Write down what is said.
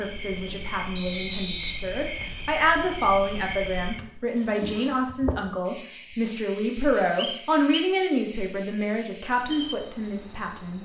purposes which a patent was intended to serve, I add the following epigram, written by Jane Austen's uncle, Mr. Lee Perot, on reading in a newspaper the marriage of Captain Foote to Miss Patten.